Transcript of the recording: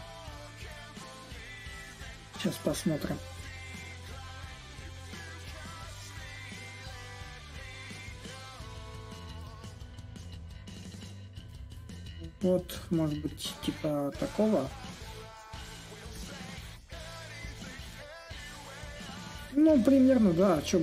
Сейчас посмотрим. Вот, может быть, типа такого. Ну, примерно, да.